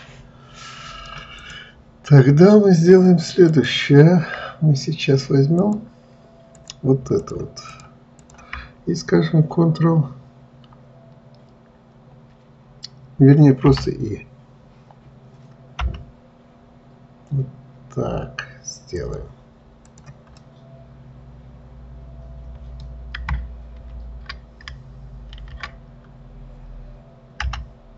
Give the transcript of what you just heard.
Тогда мы сделаем следующее. Мы сейчас возьмем вот это вот и скажем Ctrl, вернее просто И. Вот так сделаем.